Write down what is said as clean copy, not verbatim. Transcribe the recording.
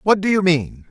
What do you mean?